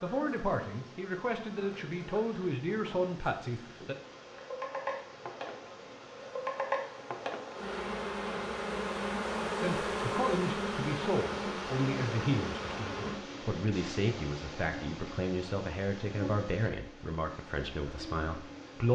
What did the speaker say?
Before departing, he requested that it should be told to his dear son Patsy that the coins to be sold only as the heels. What really saved you was the fact that you proclaimed yourself a heretic and a barbarian, remarked the Frenchman with a smile.